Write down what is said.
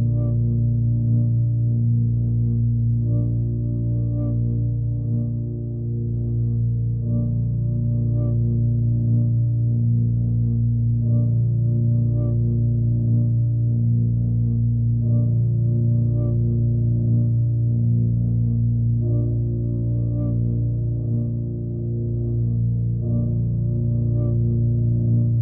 (no speech)